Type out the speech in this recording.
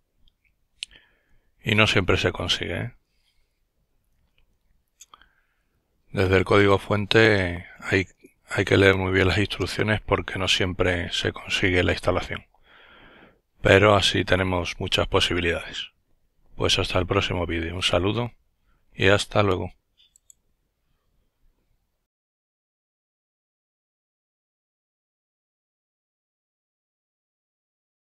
Y no siempre se consigue, ¿eh? Desde el código fuente hay que leer muy bien las instrucciones porque no siempre se consigue la instalación. Pero así tenemos muchas posibilidades. Pues hasta el próximo vídeo. Un saludo y hasta luego.